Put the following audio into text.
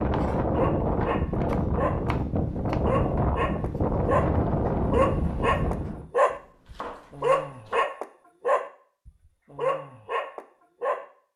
(no speech)